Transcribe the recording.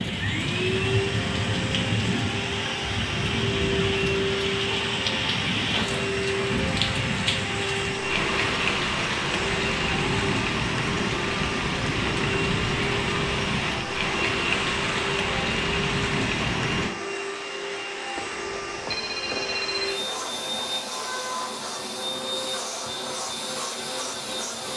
(no speech)